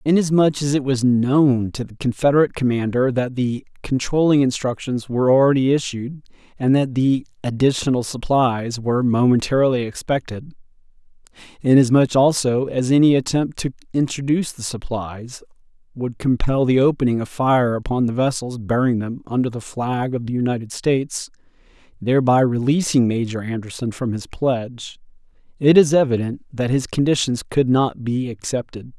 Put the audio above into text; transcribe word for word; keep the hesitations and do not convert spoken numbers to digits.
inasmuch as it was known to the Confederate commander that the controlling instructions were already issued and that the additional supplies were momentarily expected, inasmuch also as any attempt to introduce the supplies would compel the opening of fire upon the vessels bearing them under the flag of the United States, thereby releasing Major Anderson from his pledge, it is evident that his conditions could not be accepted.